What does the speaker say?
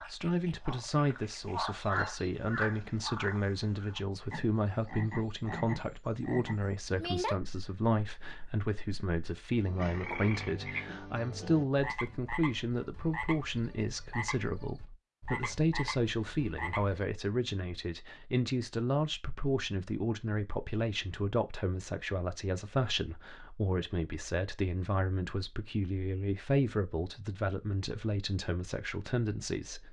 Striving to put aside this source of fallacy, and only considering those individuals with whom I have been brought in contact by the ordinary circumstances of life, and with whose modes of feeling I am acquainted, I am still led to the conclusion that the proportion is considerable. That the state of social feeling, however it originated, induced a large proportion of the ordinary population to adopt homosexuality as a fashion, or it may be said the environment was peculiarly favourable to the development of latent homosexual tendencies.